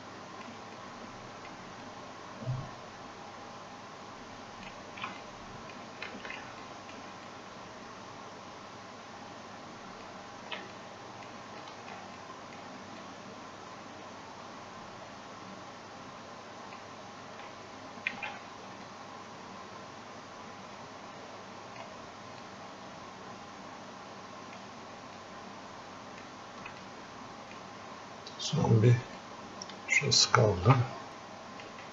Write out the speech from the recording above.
Son bir şurası kaldı.